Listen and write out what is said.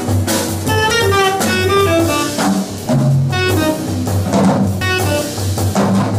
(no speech)